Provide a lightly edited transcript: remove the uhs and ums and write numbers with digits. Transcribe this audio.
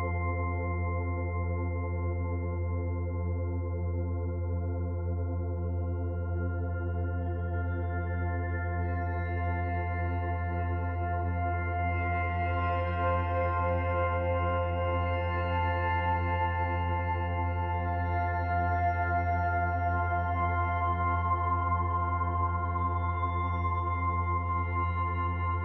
(no speech)